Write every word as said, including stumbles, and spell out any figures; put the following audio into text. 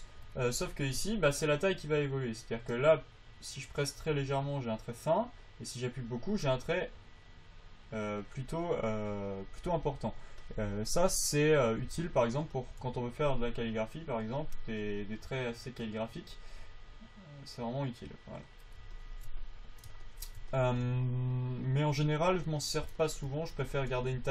Euh, sauf que ici, bah, c'est la taille qui va évoluer. C'est-à-dire que là, si je presse très légèrement, j'ai un trait fin. Et si j'appuie beaucoup, j'ai un trait euh, plutôt, euh, plutôt important. Euh, ça, c'est euh, utile, par exemple, pour quand on veut faire de la calligraphie, par exemple, des, des traits assez calligraphiques. C'est vraiment utile. Voilà. Euh, mais en général, je m'en sers pas souvent. Je préfère garder une taille